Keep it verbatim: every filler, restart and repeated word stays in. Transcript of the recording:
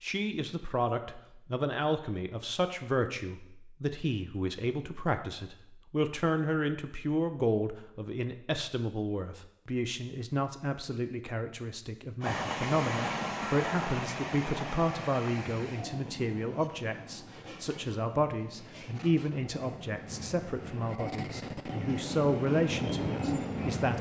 She is the product of an alchemy of such virtue that he who is able to practice it will turn her into pure gold of inestimable worth. Distribution is not absolutely characteristic of mental phenomena, for it happens that we put a part of our ego into material objects, such as our bodies, and even into objects separate from our bodies, and whose sole relation to us is that